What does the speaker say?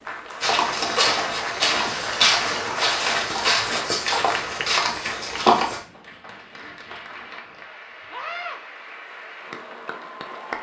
(no speech)